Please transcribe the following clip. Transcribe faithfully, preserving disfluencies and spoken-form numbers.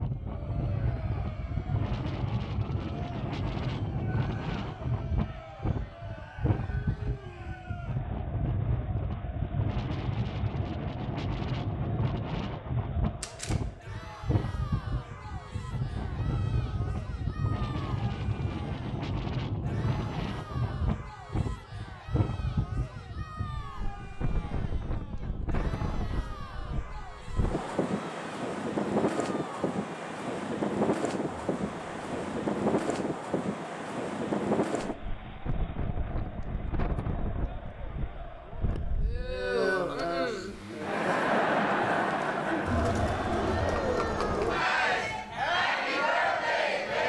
(no speech)